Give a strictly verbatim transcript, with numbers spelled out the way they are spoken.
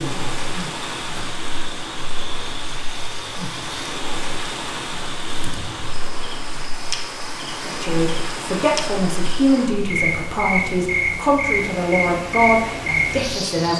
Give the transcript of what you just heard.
Forgetfulness of human duties and proprieties, contrary to the law of God, and dishes in